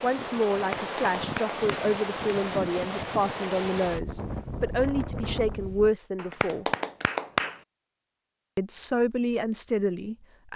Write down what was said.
Once more, like a flash, Jock went over the fallen body and had fastened on the nose, but only to be shaken worse than before. Soberly and steadily,